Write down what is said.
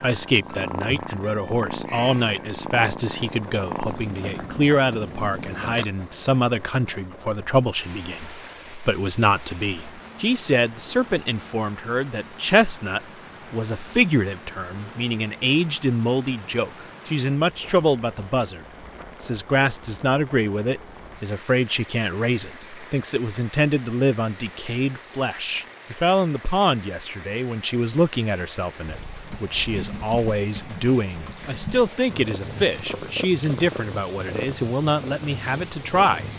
I escaped that night and rode a horse all night as fast as he could go, hoping to get clear out of the park and hide in some other country before the trouble should begin. But it was not to be. She said the serpent informed her that chestnut was a figurative term, meaning an aged and moldy joke. She's in much trouble about the buzzard. Says grass does not agree with it, is afraid she can't raise it. Thinks it was intended to live on decayed flesh. She fell in the pond yesterday when she was looking at herself in it, which she is always doing. I still think it is a fish, but she is indifferent about what it is and will not let me have it to try.